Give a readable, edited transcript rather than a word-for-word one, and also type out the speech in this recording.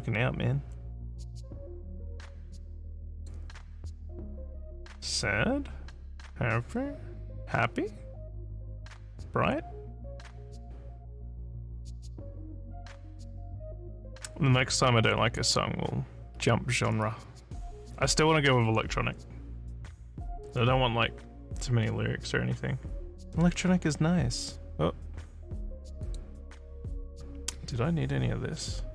Fucking out, man. Sad? Happy? Bright? The next time I don't like a song, we'll jump genre. I still want to go with electronic. I don't want like too many lyrics or anything. Electronic is nice. Oh. Did I need any of this?